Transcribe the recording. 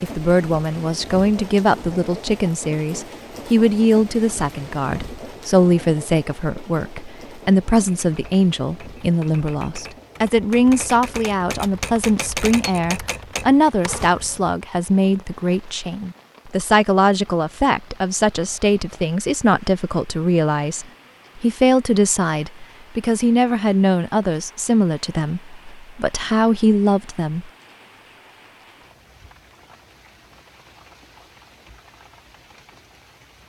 If the bird woman was going to give up the little chicken series, he would yield to the second guard, solely for the sake of her work, and the presence of the angel in the Limberlost. As it rings softly out on the pleasant spring air, another stout slug has made the great chain. The psychological effect of such a state of things is not difficult to realize. He failed to decide, because he never had known others similar to them, but how he loved them.